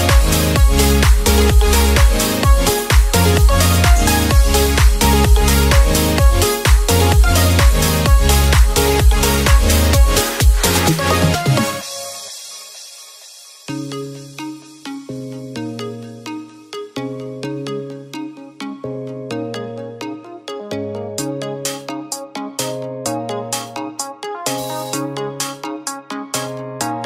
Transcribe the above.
(no speech)